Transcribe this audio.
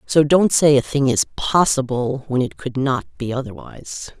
So don't say a thing is possible when it could not be otherwise.